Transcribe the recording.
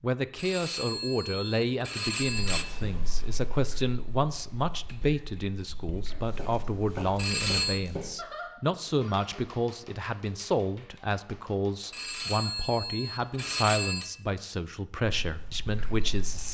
Whether chaos or order lay at the beginning of things is a question once much debated in the schools but afterward long in abeyance. Not so much because it had been solved as because one party had been silenced by social pressure, which is